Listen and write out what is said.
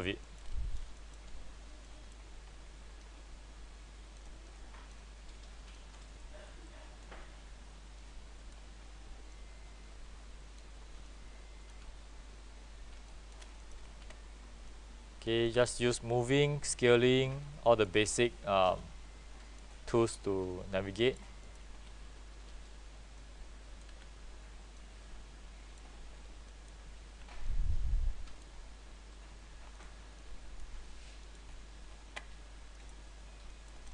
vie. Okay, just use moving, scaling, all the basic tools to navigate.